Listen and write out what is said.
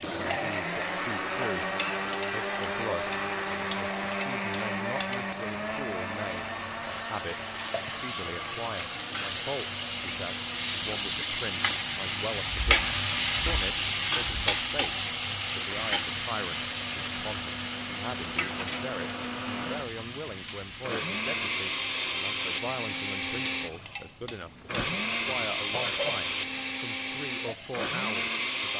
feed through. The blood. These may not naturally form a habit easily acquired. And Bolt, he said, is one which a prince might well have forgiven. Cornish was his God's fate, but the eye of the tyrant was upon him. He had indeed once Derek, and was very unwilling to employ it with deputy. A man so violent and unprincipled as good enough to require a long time, some 3 or 4 hours,